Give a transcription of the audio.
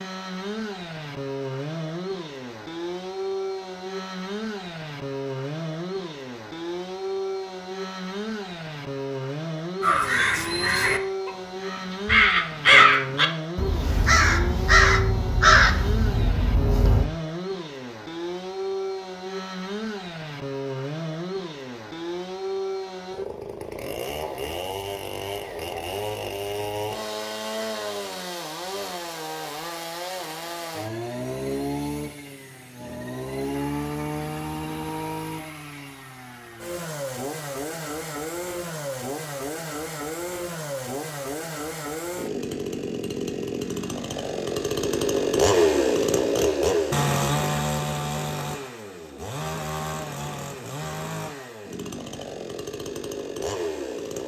(no speech)